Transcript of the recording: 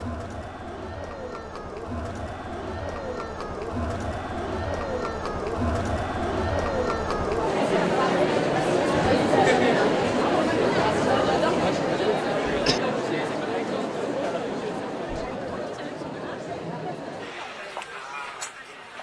(no speech)